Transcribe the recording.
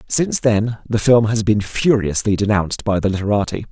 Since then, the film has been furiously denounced by the literati.